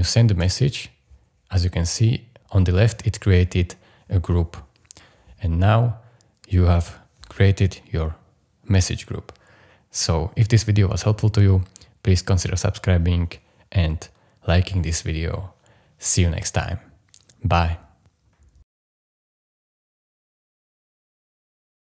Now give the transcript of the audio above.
You send a message. As you can see on the left, it created a group. And now you have created your message group. So if this video was helpful to you, please consider subscribing and liking this video. See you next time. Bye.